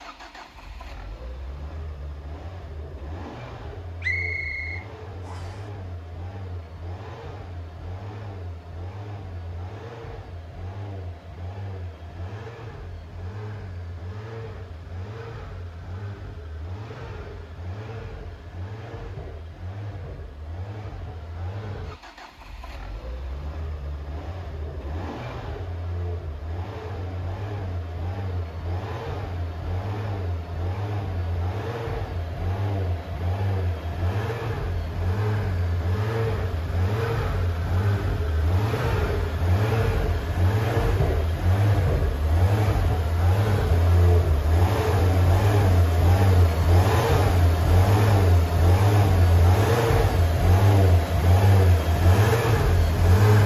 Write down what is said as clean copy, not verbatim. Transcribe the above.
(no speech)